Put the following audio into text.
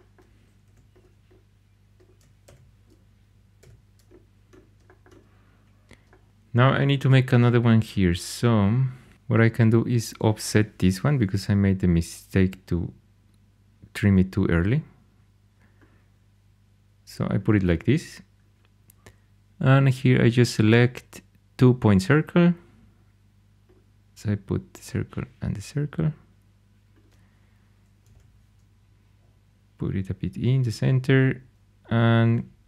Now I need to make another one here. So what I can do is offset this one because I made the mistake to trim it too early. So I put it like this. And here I just select 2-point circle. So I put the circle and the circle. Put it a bit in the center and